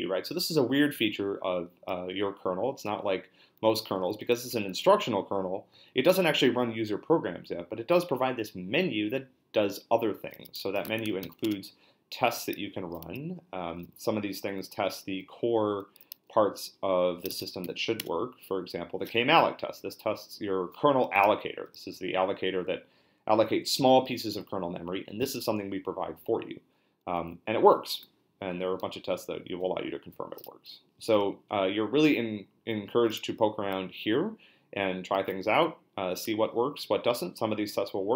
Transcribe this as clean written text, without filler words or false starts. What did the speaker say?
right? So this is a weird feature of your kernel. It's not like most kernels, because it's an instructional kernel. It doesn't actually run user programs yet, but it does provide this menu that does other things. So that menu includes tests that you can run. Some of these things test the core parts of the system that should work. For example, the kmalloc test. This tests your kernel allocator. This is the allocator that allocates small pieces of kernel memory, and this is something we provide for you. And it works. And there are a bunch of tests that will allow you to confirm it works. So you're really encouraged to poke around here and try things out, see what works, what doesn't. Some of these tests will work.